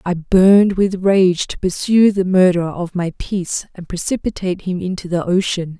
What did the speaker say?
I burned with rage to pursue the murderer of my peace and precipitate him into the ocean.